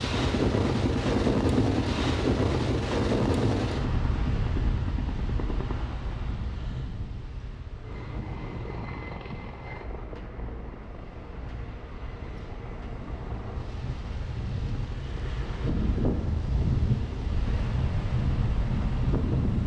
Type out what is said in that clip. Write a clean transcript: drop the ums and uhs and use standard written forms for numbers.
(no speech)